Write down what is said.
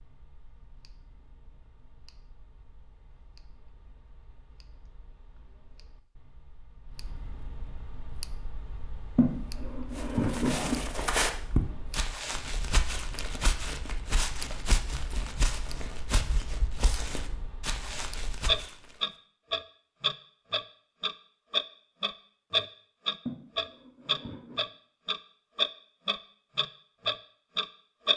(no speech)